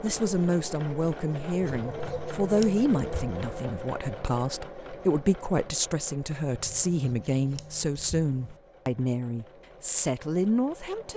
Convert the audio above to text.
This was a most unwelcome hearing, for though he might think nothing of what had passed, it would be quite distressing to her to see him again so soon. Cried Mary, "Settle in Northampton?